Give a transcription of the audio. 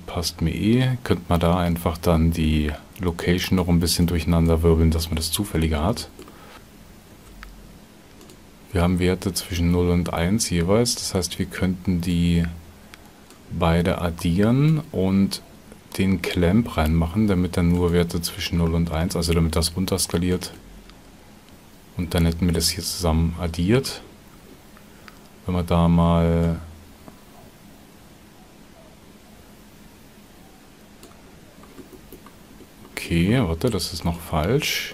passt mir eh. Könnte man da einfach dann die Location noch ein bisschen durcheinander wirbeln, dass man das zufälliger hat. Wir haben Werte zwischen 0 und 1 jeweils, das heißt, wir könnten die beide addieren und den Clamp reinmachen, damit dann nur Werte zwischen 0 und 1, also damit das runterskaliert. Und dann hätten wir das hier zusammen addiert. Wenn wir da mal okay, warte, das ist noch falsch.